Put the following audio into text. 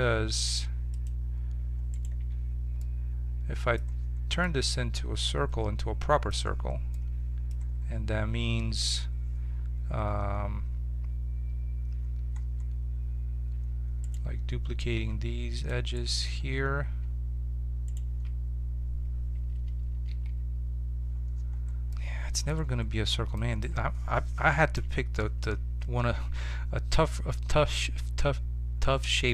Because if I turn this into a circle, into a proper circle, and that means like duplicating these edges here, yeah, it's never going to be a circle, man. I had to pick the one a tough shape